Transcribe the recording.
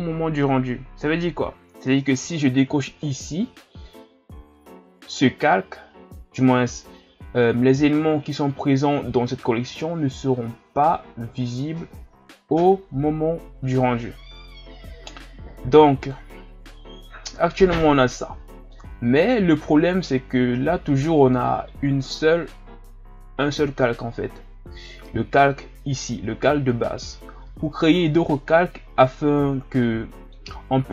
au moment du rendu. Ça veut dire quoi? C'est-à-dire que si je décoche ici, ce calque, du moins les éléments qui sont présents dans cette collection ne seront pas visibles au moment du rendu. Donc, actuellement on a ça. Mais le problème c'est que là toujours on a un seul calque en fait. Le calque ici, le calque de base. Pour créer d'autres calques afin que on